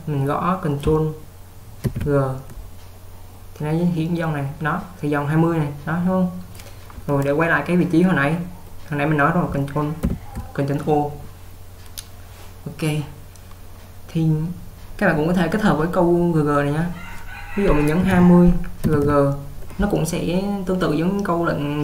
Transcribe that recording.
mình gõ Ctrl G thì nó hiện dòng này, đó thì dòng 20 này, đó đúng không? Rồi để quay lại cái vị trí hồi nãy mình nói rồi, Ctrl O. Ok, thì các bạn cũng có thể kết hợp với câu GG này nhá. Ví dụ mình nhấn 20 GG, nó cũng sẽ tương tự giống câu lệnh